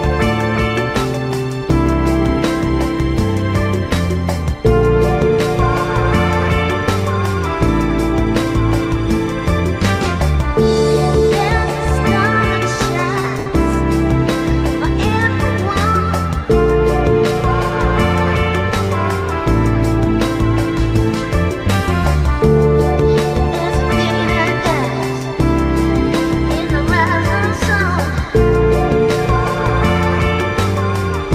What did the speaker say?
(no speech)